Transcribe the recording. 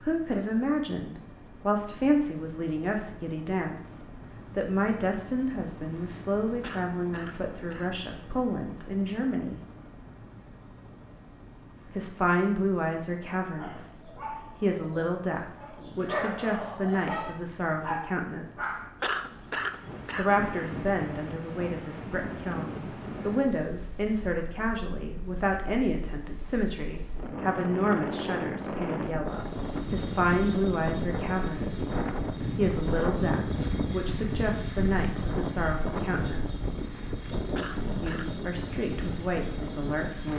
Who could have imagined, whilst fancy was leading us a giddy dance, that my destined husband was slowly travelling on foot through Russia, Poland, and Germany? His fine blue eyes are cavernous; he has a little death, which suggests the night of the sorrowful countenance. The rafters bend under the weight of this brick kiln; the windows, inserted casually, without any attempt at symmetry, have enormous shutters painted yellow. His fine blue eyes are cavernous; he has a little death, which suggests the night of the sorrowful countenance. You are streaked with white like a lark's wing.